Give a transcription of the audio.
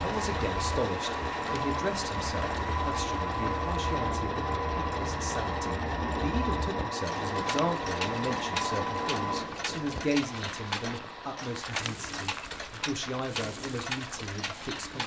I was again astonished, for he addressed himself to the question of the impartiality of the completest sanity. He even took himself as an example when he mentioned certain things. She was gazing at him with a look of utmost intensity, until she eyebrows almost meeting with the fixed